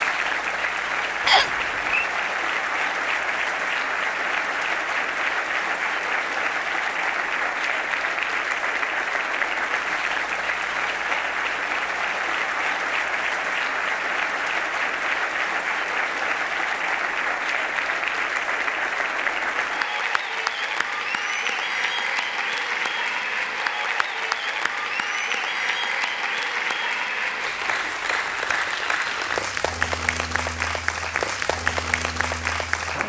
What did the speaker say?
(no speech)